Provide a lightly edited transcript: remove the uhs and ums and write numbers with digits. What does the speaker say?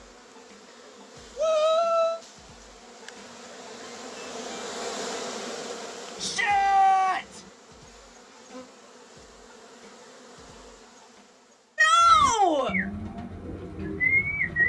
Shit! No!